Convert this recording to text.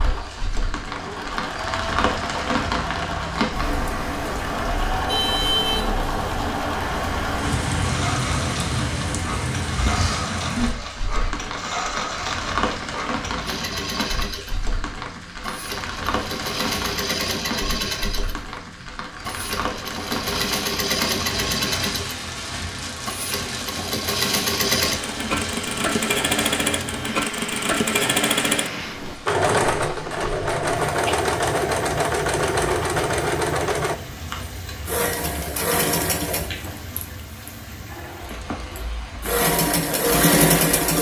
(no speech)